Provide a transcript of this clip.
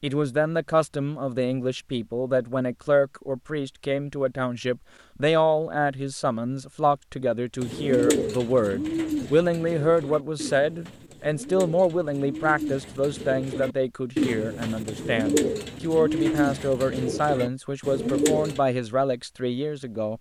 It was then the custom of the English people that when a clerk or priest came to a township, they all, at his summons, flocked together to hear the word, willingly heard what was said, and still more willingly practiced those things that they could hear and understand. Cure to be passed over in silence, which was performed by his relics 3 years ago,